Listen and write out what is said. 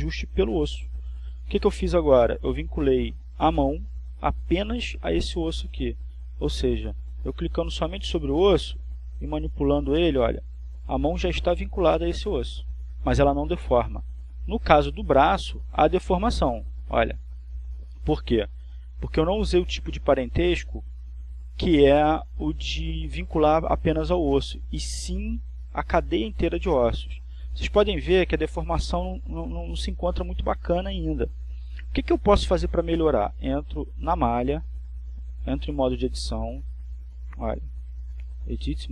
ajuste pelo osso. O que eu fiz agora? Eu vinculei a mão apenas a esse osso aqui. Ou seja, eu clicando somente sobre o osso e manipulando ele, olha, a mão já está vinculada a esse osso, mas ela não deforma. No caso do braço, há deformação. Olha, por quê? Porque eu não usei o tipo de parentesco que é o de vincular apenas ao osso, e sim a cadeia inteira de ossos. Vocês podem ver que a deformação não se encontra muito bacana ainda. O que eu posso fazer para melhorar? Entro na malha, entro em modo de edição, olha, Edit